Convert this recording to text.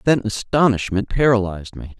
Then astonishment paralyzed me.